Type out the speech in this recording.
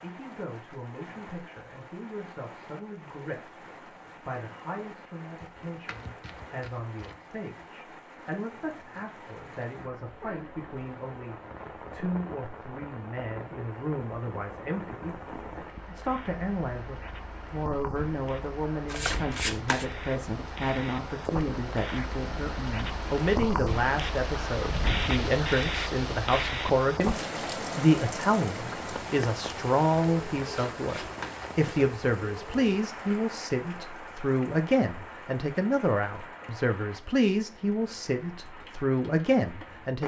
If you go to a motion picture and feel yourself suddenly gripped by the highest dramatic tension as on real stage, and reflect afterward that it was a fight between only 2 or 3 men in a room otherwise empty, stop to analyze what. Moreover, no other woman in the country had at present had an opportunity that equaled her own. Omitting the last episode, the entrance into the House of Corrigan, The Italian is a strong piece of work. If the observer is pleased, he will sit through again and take another hour. Observer is pleased, he will sit through again and take